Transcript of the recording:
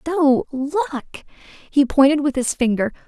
Oh, look! He pointed with his finger.